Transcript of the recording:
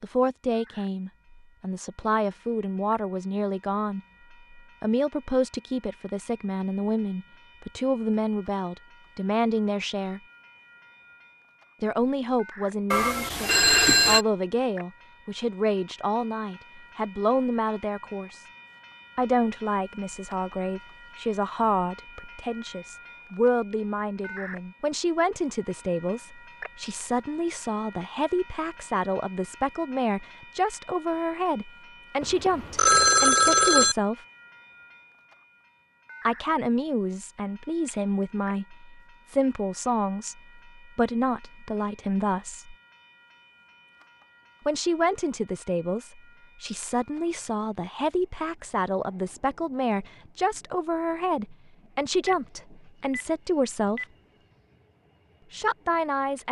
The 4th day came, and the supply of food and water was nearly gone. Emil proposed to keep it for the sick man and the women, but 2 of the men rebelled, demanding their share. Their only hope was in meeting a ship, although the gale, which had raged all night, had blown them out of their course. "I don't like Mrs. Hargrave. She is a hard, pretentious, worldly-minded woman." When she went into the stables, she suddenly saw the heavy pack saddle of the speckled mare just over her head, and she jumped and said to herself, "I can amuse and please him with my simple songs, but not delight him thus." When she went into the stables, she suddenly saw the heavy pack saddle of the speckled mare just over her head, and she jumped and said to herself, "Shut thine eyes